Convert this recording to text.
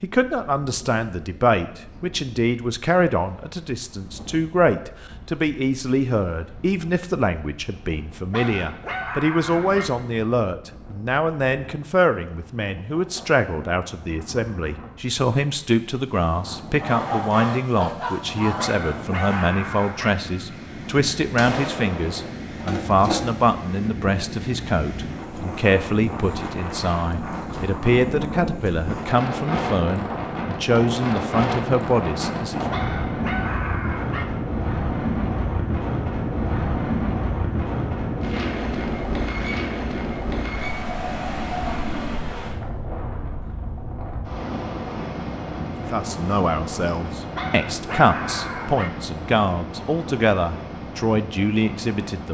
He could not understand the debate, which indeed was carried on at a distance too great to be easily heard, even if the language had been familiar; but he was always on the alert, and now and then conferring with men who had straggled out of the assembly. She saw him stoop to the grass, pick up the winding lock which he had severed from her manifold tresses, twist it round his fingers, unfasten a button in the breast of his coat, and carefully put it inside. It appeared that a caterpillar had come from the fern and chosen the front of her bodice as its thus know ourselves. Next, cuts, points and guards, all together. Troy duly exhibited them.